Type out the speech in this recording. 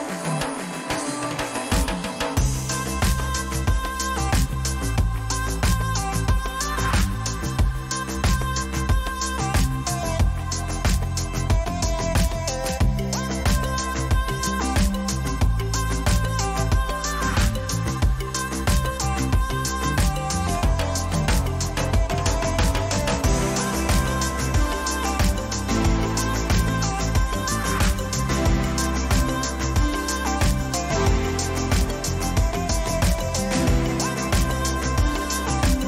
(no speech)